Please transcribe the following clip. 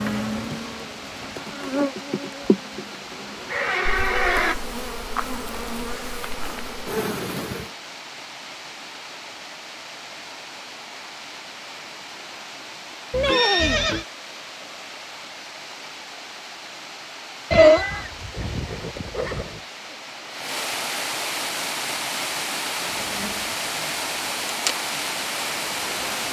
(no speech)